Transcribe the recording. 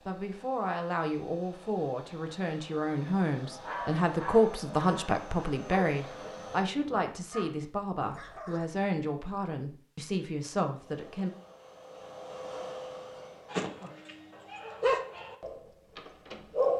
But before I allow you all four to return to your own homes and have the corpse of the hunchback properly buried, I should like to see this barber, who has earned your pardon. You see for yourself that it can...